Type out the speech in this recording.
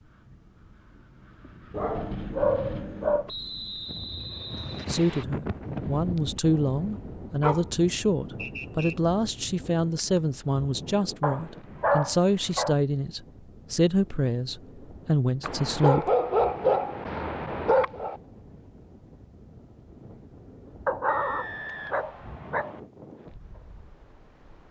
suited her. One was too long, another too short, but at last she found the 7th one was just right, and so she stayed in it, said her prayers, and went to sleep.